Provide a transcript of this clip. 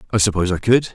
I suppose I could.